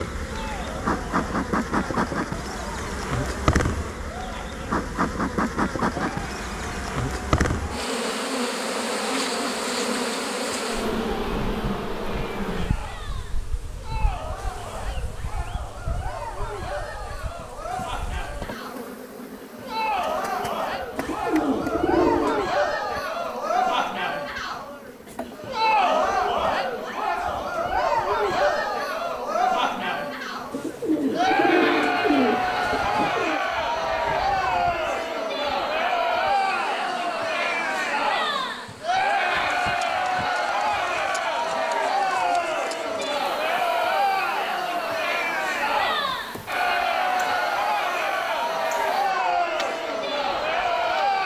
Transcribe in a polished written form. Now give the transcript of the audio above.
(no speech)